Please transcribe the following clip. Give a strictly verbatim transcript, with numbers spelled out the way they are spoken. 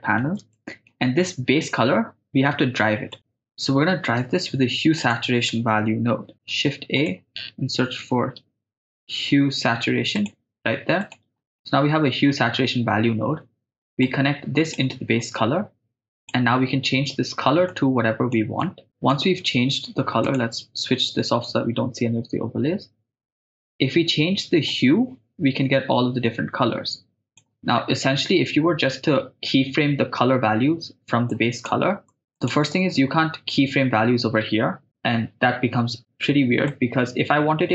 panel. And this base color, we have to drive it. So we're going to drive this with a hue saturation value node. Shift A and search for hue saturation right there. So now we have a hue saturation value node. We connect this into the base color. And now we can change this color to whatever we want. Once we've changed the color, let's switch this off so that we don't see any of the overlays. If we change the hue, we can get all of the different colors. Now, essentially, if you were just to keyframe the color values from the base color, the first thing is you can't keyframe values over here. And that becomes pretty weird because if I wanted